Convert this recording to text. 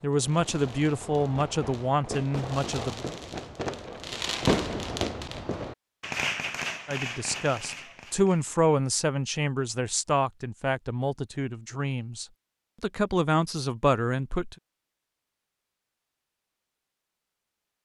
There was much of the beautiful, much of the wanton, much of the... I get disgust. To and fro in the 7 chambers there stalked, in fact, a multitude of dreams. Put a couple of ounces of butter and put